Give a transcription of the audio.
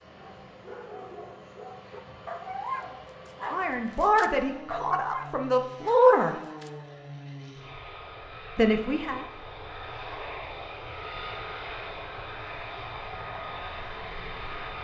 Iron bar that he caught up from the floor. Then if we had...